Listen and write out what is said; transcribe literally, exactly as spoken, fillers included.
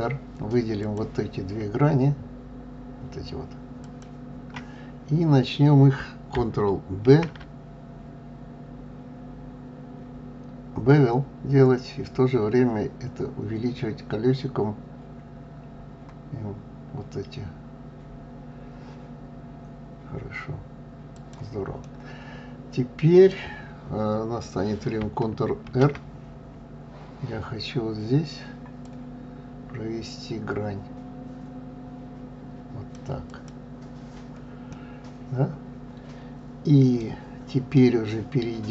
Выделим вот эти две грани, вот эти вот, и начнем их контрол-B, bevel делать, и в то же время это увеличивать колесиком вот эти. Хорошо, здорово. Теперь э, настанет время контур-R. Я хочу вот здесь провести грань. Вот так. Да? И теперь уже перейдем.